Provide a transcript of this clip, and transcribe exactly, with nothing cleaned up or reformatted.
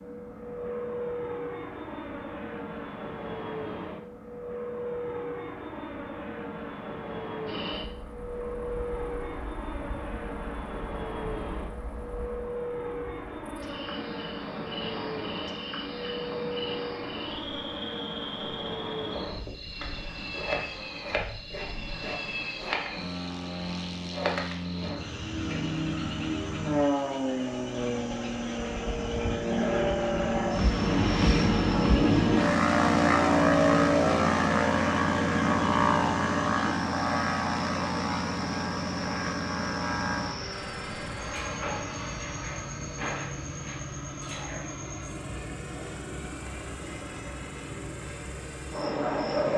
(no speech)